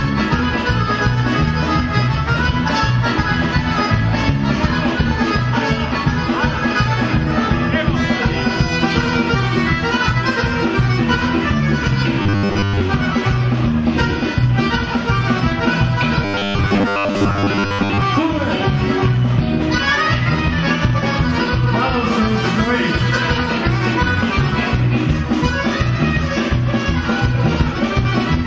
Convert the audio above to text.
(no speech)